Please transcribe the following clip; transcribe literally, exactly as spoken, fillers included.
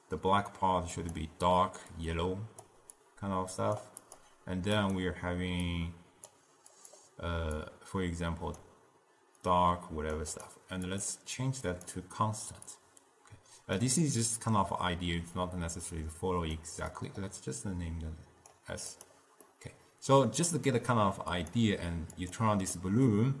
the black part should be dark yellow kind of stuff. And then we're having, uh, for example, dark whatever stuff. And let's change that to constant. Okay. Uh, this is just kind of idea. It's not necessarily to follow exactly. Let's just name them as. Okay. So just to get a kind of idea, and you turn on this balloon,